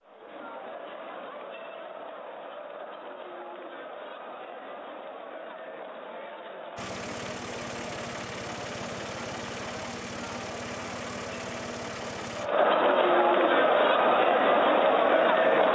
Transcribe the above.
(no speech)